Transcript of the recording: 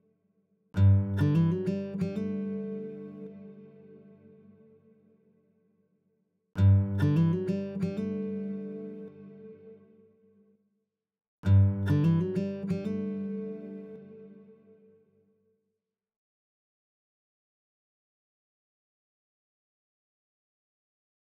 (no speech)